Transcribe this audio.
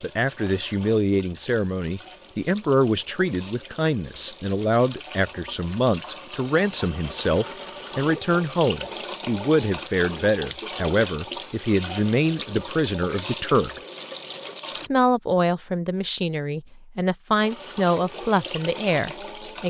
But after this humiliating ceremony, the emperor was treated with kindness and allowed, after some months, to ransom himself and return home. He would have fared better, however, if he had remained the prisoner of the Turk. The smell of oil from the machinery, and a fine snow of fluff in the air,